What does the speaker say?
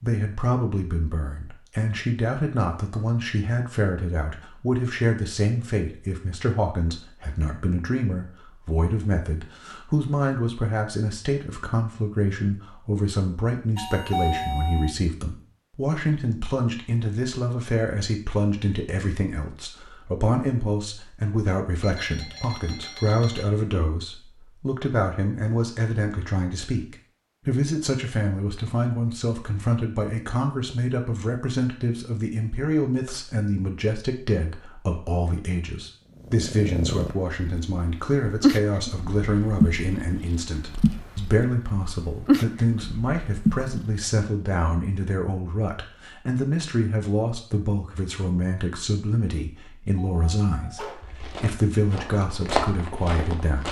They had probably been burned, and she doubted not that the ones she had ferreted out would have shared the same fate if Mr. Hawkins had not been a dreamer, void of method, whose mind was perhaps in a state of conflagration over some bright new speculation when he received them. Washington plunged into this love affair as he plunged into everything else, upon impulse and without reflection. Hawkins, roused out of a doze, looked about him and was evidently trying to speak. To visit such a family was to find oneself confronted by a Congress made up of representatives of the imperial myths and the majestic dead of all the ages. This vision swept Washington's mind clear of its chaos of glittering rubbish in an instant. It was barely possible that things might have presently settled down into their old rut, and the mystery have lost the bulk of its romantic sublimity in Laura's eyes, if the village gossips could have quieted down.